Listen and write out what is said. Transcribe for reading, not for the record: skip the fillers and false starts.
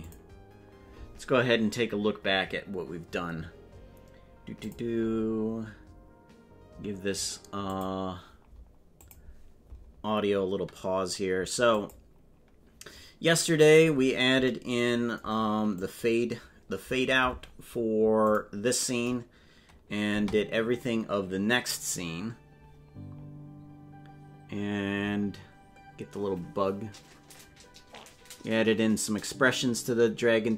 Let's go ahead and take a look back at what we've done. Give this audio a little pause here. So yesterday we added in the fade out for this scene and did everything of the next scene. And get the little bug. We added in some expressions to the dragon